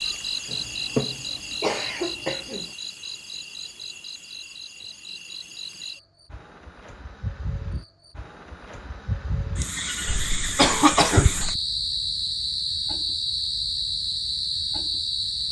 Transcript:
(no speech)